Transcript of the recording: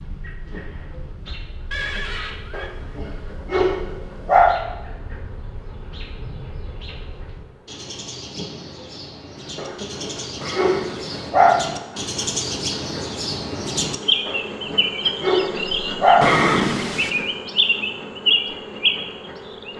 (no speech)